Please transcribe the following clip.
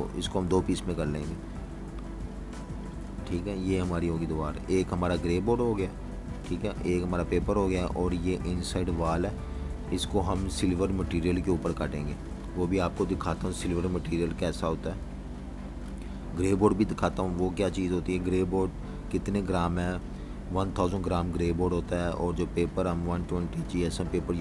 इसको हम 2 पीस में कर लेंगे। ठीक है, ये हमारी होगी दीवार। एक हमारा ग्रे बोर्ड हो गया, ठीक है, एक हमारा पेपर हो गया, और ये इनसाइड वाल है, इसको हम सिल्वर मटेरियल के ऊपर काटेंगे। वो भी आपको दिखाता हूँ सिल्वर मटेरियल कैसा होता है। ग्रे बोर्ड भी दिखाता हूँ वो क्या चीज़ होती है। ग्रे बोर्ड कितने ग्राम है, 1000 ग्राम ग्रे बोर्ड होता है। और जो पेपर हम 120 GSM पेपर